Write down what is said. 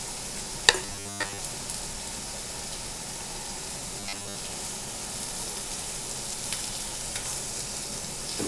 (no speech)